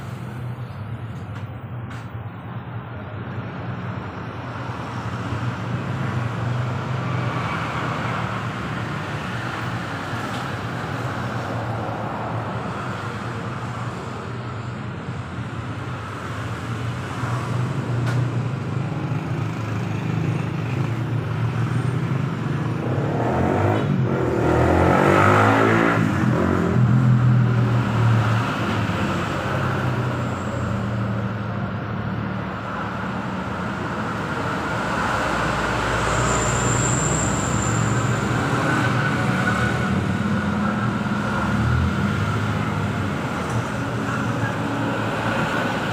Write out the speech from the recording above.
(no speech)